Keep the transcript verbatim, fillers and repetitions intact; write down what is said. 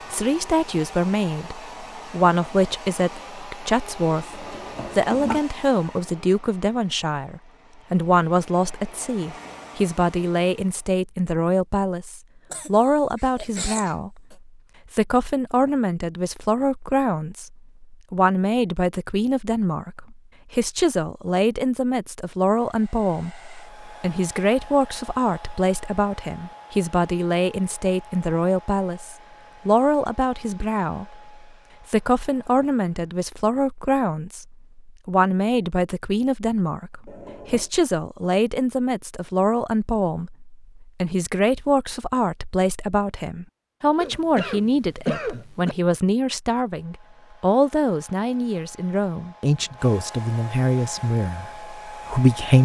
Three statues were made, one of which is at Chatsworth, the elegant home of the Duke of Devonshire, and one was lost at sea. His body lay in state in the royal palace, laurel about his brow, the coffin ornamented with floral crowns, one made by the Queen of Denmark, his chisel laid in the midst of laurel and palm, and his great works of art placed about him. His body lay in state in the royal palace, laurel about his brow, the coffin ornamented with floral crowns, one made by the Queen of Denmark, his chisel laid in the midst of laurel and palm, and his great works of art placed about him. How much more he needed it when he was near starving, all those nine years in Rome. Ancient ghost of the Nepharius Myrrh, who became